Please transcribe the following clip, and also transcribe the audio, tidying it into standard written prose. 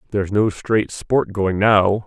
There's no straight sport going now.